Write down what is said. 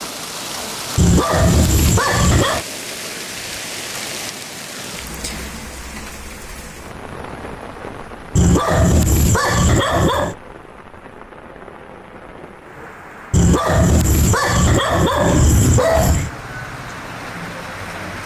(no speech)